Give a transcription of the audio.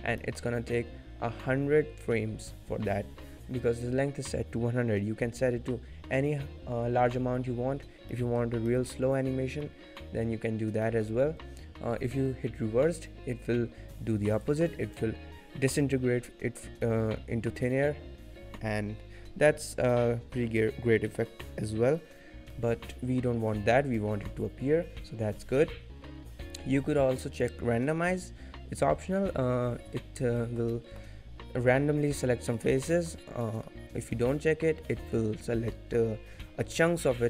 and it's gonna take 100 frames for that, because the length is set to 100. You can set it to any large amount you want. If you want a real slow animation, then you can do that as well. If you hit reversed, it will do the opposite. It will disintegrate it into thin air, and that's a pretty great effect as well. But we don't want that, we want it to appear, so that's good. You could also check randomize. It's optional. It will randomly select some faces. If you don't check it, it will select a chunks of it